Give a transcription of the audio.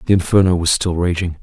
The inferno was still raging.